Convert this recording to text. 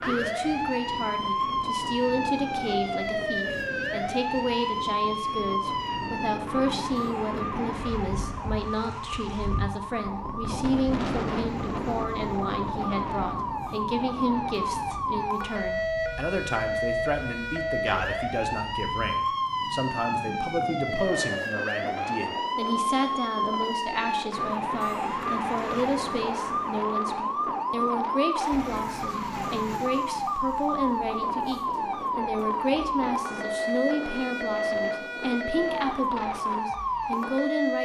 He was too great-hearted to steal into the cave like a thief and take away the giant's goods without first seeing whether Polyphemus might not treat him as a friend, receiving from him the corn and wine he had brought, and giving him gifts in return. At other times they threaten and beat the god if he does not give rain. Sometimes they publicly depose him from the rank of deity. Then he sat down amongst the ashes by a fire, and for a little space no one spoke. There were grapes in blossom, and grapes purple and ready to eat, and there were great masses of snowy pear blossoms, and pink apple blossoms, and golden ripe